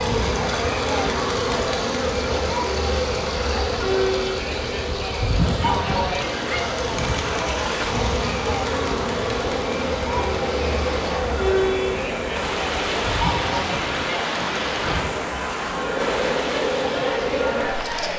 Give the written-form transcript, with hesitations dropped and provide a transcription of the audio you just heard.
(no speech)